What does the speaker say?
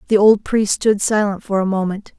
The old priest stood silent for a moment.